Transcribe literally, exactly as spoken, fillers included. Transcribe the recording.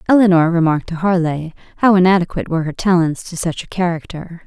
Elinor remarked to Harleigh how inadequate were her talents to such a character.